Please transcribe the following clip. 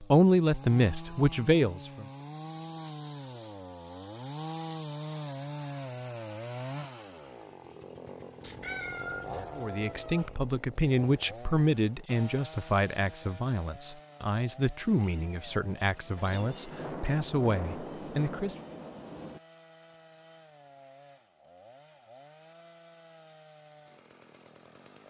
Only let the mist which veils from or the extinct public opinion which permitted and justified acts of violence, eyes the true meaning of certain acts of violence pass away, and the Christian